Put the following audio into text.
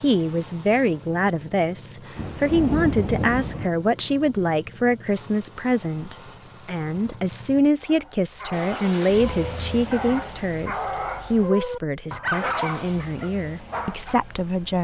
He was very glad of this, for he wanted to ask her what she would like for a Christmas present. And as soon as he had kissed her and laid his cheek against hers, he whispered his question in her ear. "Accept of a joke."